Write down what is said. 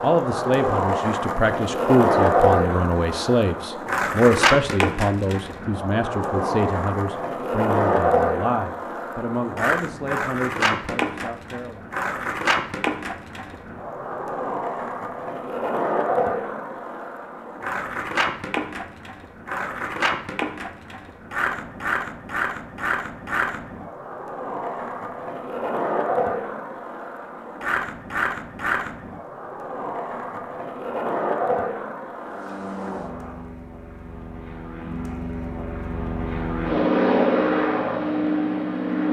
All of the slave hunters used to practice cruelty upon the runaway slaves, more especially upon those whose masters would say to hunters, "Bring them down alive." But among all the slave hunters in the part of South Carolina,